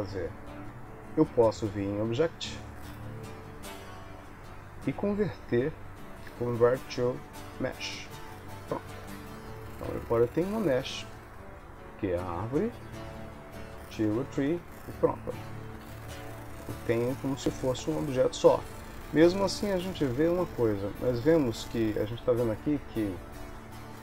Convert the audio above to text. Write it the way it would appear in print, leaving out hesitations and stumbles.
fazer? Eu posso vir em Object e convert to Mesh. Pronto. Então agora eu tenho uma Mesh, que é a árvore, tiro o tree e pronto. Eu tenho como se fosse um objeto só. Mesmo assim a gente vê uma coisa, nós vemos que, a gente está vendo aqui que